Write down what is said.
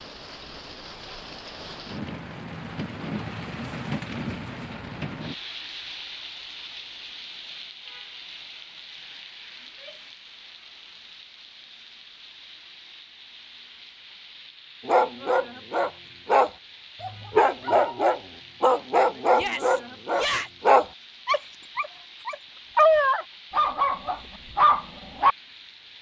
(no speech)